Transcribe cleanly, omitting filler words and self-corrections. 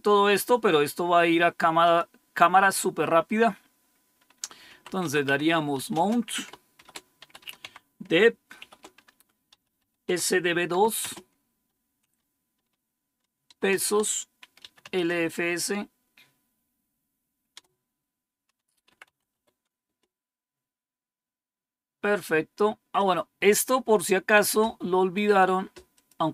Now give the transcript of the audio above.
todo esto, pero esto va a ir a cámara súper rápida. Entonces daríamos mount dep sdb2 pesos LFS perfecto. Bueno, esto por si acaso lo olvidaron,